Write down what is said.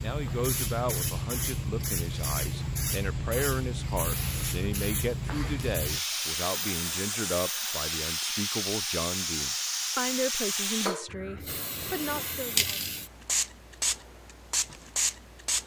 Now he goes about with a hunted look in his eyes and a prayer in his heart that he may get through the day without being gingered up by the unspeakable John Dean. Find their places in history, but not so the